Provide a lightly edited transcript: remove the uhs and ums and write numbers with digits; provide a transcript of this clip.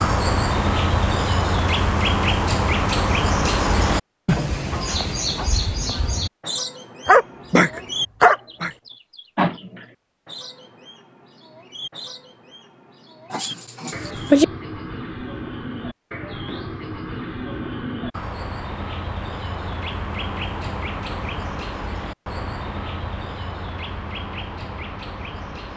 (no speech)